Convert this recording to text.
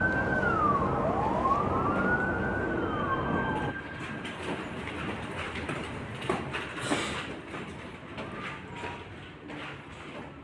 (no speech)